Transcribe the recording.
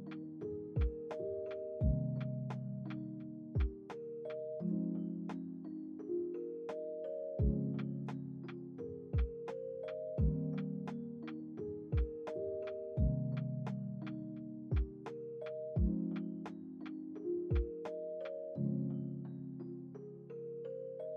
(no speech)